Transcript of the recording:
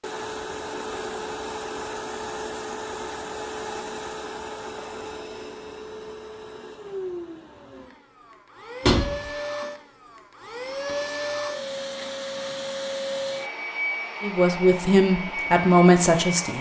He was with him at moments such as these.